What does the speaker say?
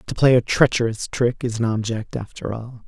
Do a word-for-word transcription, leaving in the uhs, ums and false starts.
To play a treacherous trick is an object, after all.